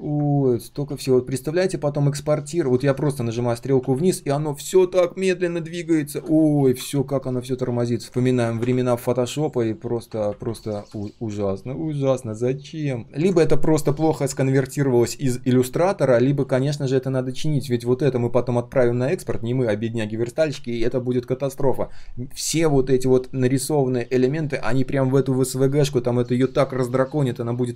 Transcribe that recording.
Ой, столько всего. Вот представляете, потом экспортирую. Вот я просто нажимаю стрелку вниз, и оно все так медленно двигается. Ой, все, как оно все тормозит. Вспоминаем времена фотошопа, и просто ужасно, ужасно. Зачем? Либо это просто плохо сконвертировалось из иллюстратора, либо, конечно же, это надо чинить. Ведь вот это мы потом отправим на экспорт, не мы, а бедняги-верстальщики, и это будет катастрофа. Все вот эти вот нарисованные элементы, они прям в эту СВГшку, там это ее так раздраконит, она будет